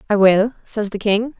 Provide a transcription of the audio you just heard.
"I will," says the king.